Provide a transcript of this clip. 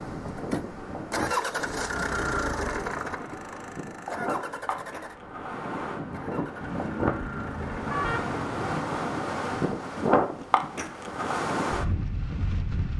(no speech)